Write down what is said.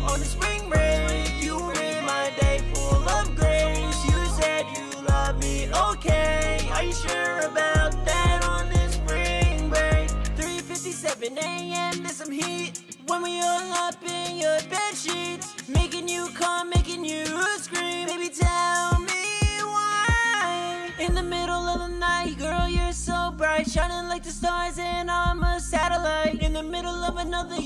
On the spring break, you made my day full of grace. You said you love me, okay. Are you sure about that on this spring break? 3:57 a.m. there's some heat when we all up in your bed sheets, making you come, making you scream. Baby, tell me why. In the middle of the night, girl, you're so bright, shining like the stars and I'm a satellite. In the middle of another